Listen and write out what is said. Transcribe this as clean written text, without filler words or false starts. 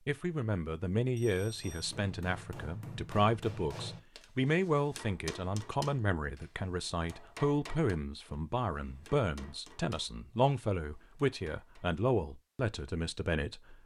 If we remember the many years he has spent in Africa, deprived of books, we may well think it an uncommon memory that can recite whole poems from Byron, Burns, Tennyson, Longfellow, Whittier, and Lowell. Letter to Mr. Bennet,